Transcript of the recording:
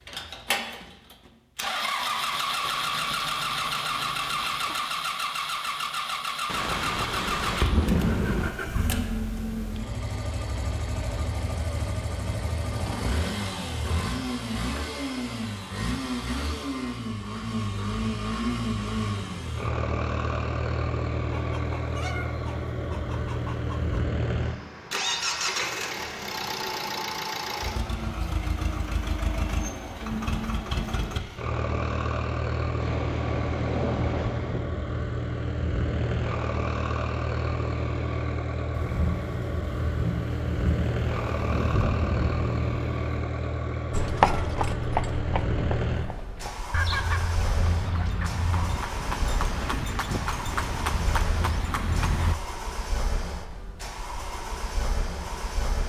(no speech)